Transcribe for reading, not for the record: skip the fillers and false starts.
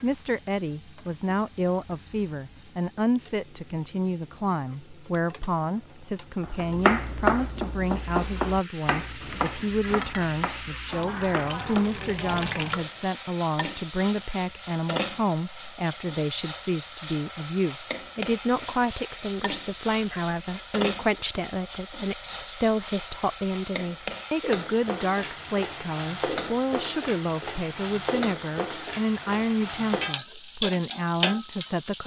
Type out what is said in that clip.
Mr. Eddy was now ill of fever and unfit to continue the climb, whereupon his companions promised to bring out his loved ones if he would return with Joe Barrow, whom Mr. Johnson had sent along to bring the pack animals home after they should cease to be of use. They did not quite extinguish the flame, however, only quenched it a little, and it still hissed hotly underneath. Make a good dark slate color, boil sugar loaf paper with vinegar in an iron utensil. Put in alum to set the